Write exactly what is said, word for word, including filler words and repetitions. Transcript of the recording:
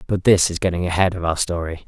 But this is getting ahead of our story.